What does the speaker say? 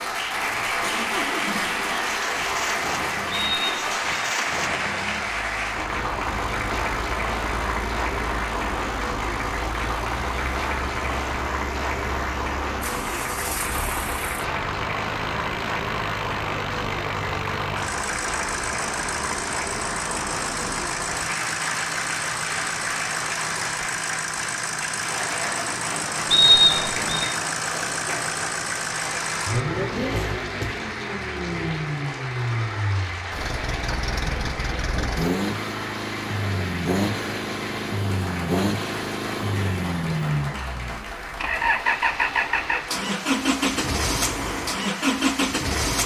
(no speech)